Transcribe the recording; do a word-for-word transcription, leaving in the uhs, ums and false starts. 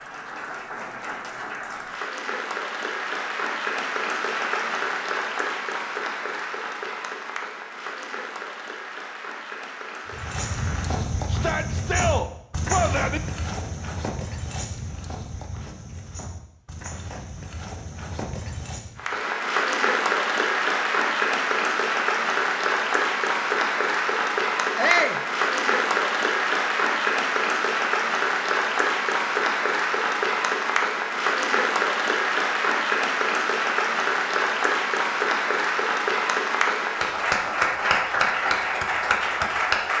Stand still! Well then... Hey!